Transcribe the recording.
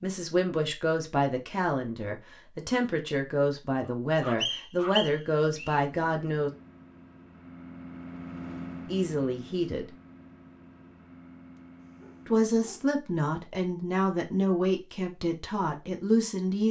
Mrs. Wimbush goes by the calendar. The temperature goes by the weather. The weather goes by God knows easily heated. 'Twas a slip knot, and now that no weight kept it taut, it loosened easily.